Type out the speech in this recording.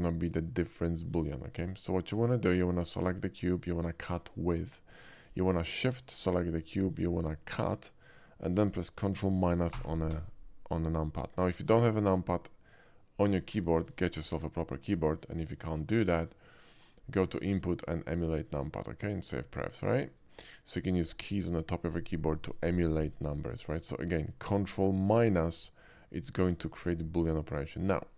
gonna be the difference boolean. Okay, so what you want to do, you want to select the cube, you want to cut with, you want to shift select the cube, you want to cut, and then press Ctrl- on the numpad. Now if you don't have a numpad on your keyboard, get yourself a proper keyboard, and if you can't do that, go to input and emulate numpad. Okay, and save prefs, right? So you can use keys on the top of a keyboard to emulate numbers, right? So again, Ctrl-, it's going to create a boolean operation. Now